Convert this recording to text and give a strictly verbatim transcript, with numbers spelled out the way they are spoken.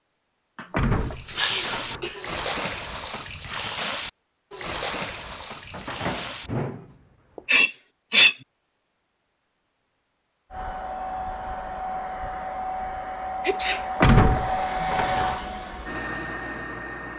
Hit!